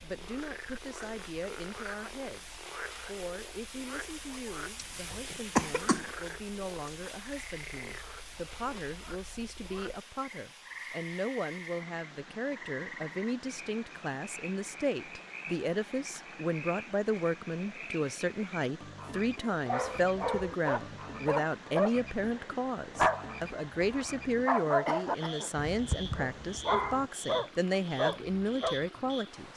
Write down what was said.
But do not put this idea into our heads, for if we listen to you, the husbandman will be no longer a husband to you. The potter will cease to be a potter, and no one will have the character of any distinct class in the state. The edifice, when brought by the workmen to a certain height, 3 times fell to the ground, without any apparent cause, of a greater superiority in the science and practice of boxing than they have in military qualities.